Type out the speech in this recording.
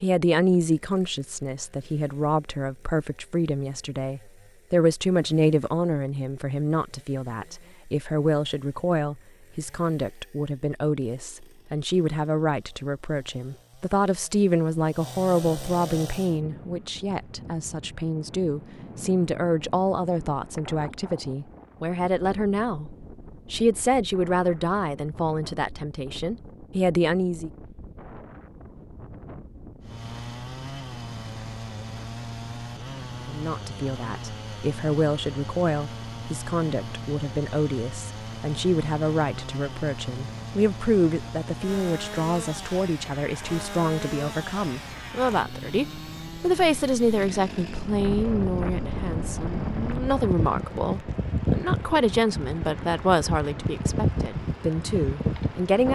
He had the uneasy consciousness that he had robbed her of perfect freedom yesterday. There was too much native honor in him for him not to feel that, if her will should recoil, his conduct would have been odious, and she would have a right to reproach him. The thought of Stephen was like a horrible throbbing pain, which yet, as such pains do, seemed to urge all other thoughts into activity. Where had it led her now? She had said she would rather die than fall into that temptation. He had the uneasy... not to feel that, if her will should recoil, his conduct would have been odious, and she would have a right to reproach him. We have proved that the feeling which draws us toward each other is too strong to be overcome. About 30. With a face that is neither exactly plain nor yet handsome. Nothing remarkable. Not quite a gentleman, but that was hardly to be expected. Been too. And getting